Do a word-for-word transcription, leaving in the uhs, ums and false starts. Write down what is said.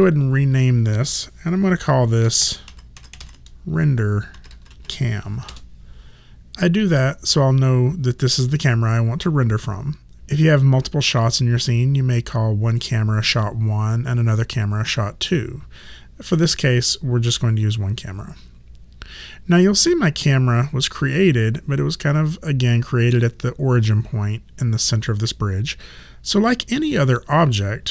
Go ahead and rename this, and I'm going to call this render cam. I do that so I'll know that this is the camera I want to render from. If you have multiple shots in your scene, you may call one camera shot one and another camera shot two. For this case, we're just going to use one camera. Now you'll see my camera was created, but it was kind of, again, created at the origin point in the center of this bridge. So like any other object,